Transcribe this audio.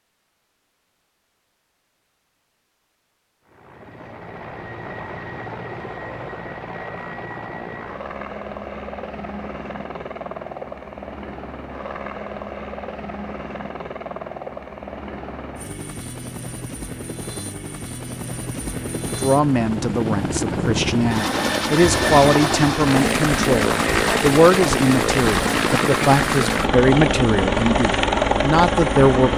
Draw men to the ranks of Christianity. It is quality temperament control. The word is immaterial, but the fact is very material indeed. Not that there were